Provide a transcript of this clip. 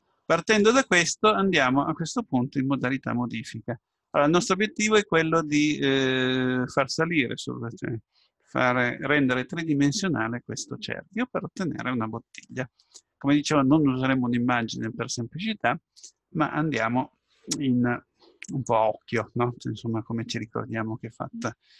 Partendo da questo andiamo a questo punto in modalità modifica. Allora, il nostro obiettivo è quello di far salire, rendere tridimensionale questo cerchio per ottenere una bottiglia. Come dicevo, non useremo un'immagine per semplicità, ma andiamo in un po' a occhio, no? Insomma, come ci ricordiamo che è fatta